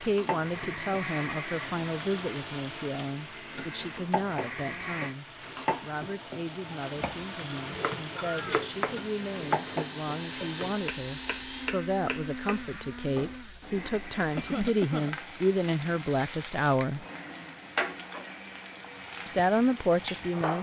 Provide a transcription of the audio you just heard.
Kate wanted to tell him of her final visit with Nancy Ellen, but she could not at that time. Robert's aged mother came to him and said she could remain as long as he wanted her, so that was a comfort to Kate, who took time to pity him even in her blackest hour. Sat on the porch a few minutes